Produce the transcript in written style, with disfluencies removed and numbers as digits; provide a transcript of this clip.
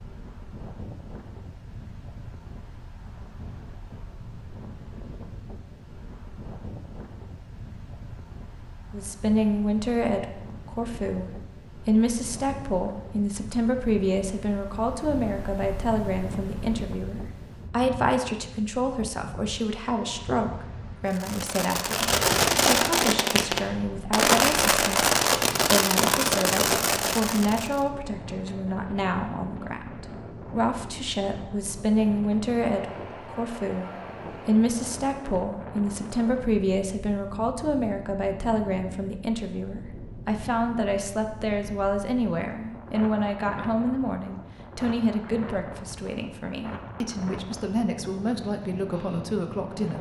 Was spending winter at Corfu, and Mrs. Stackpole, in the September previous, had been recalled to America by a telegram from the interviewer. I advised her to control herself or she would have a stroke, grandmother said afterwards. She accomplished this journey without other assistance than medical service, for her natural protectors were not now on the ground. Ralph Touchette was spending winter at Corfu, and Mrs. Stackpole, in the September previous, had been recalled to America by a telegram from the interviewer. I found that I slept there as well as anywhere, and when I got home in the morning, Tony had a good breakfast waiting for me. In which Mr. Lennox will most likely look upon a 2 o'clock dinner.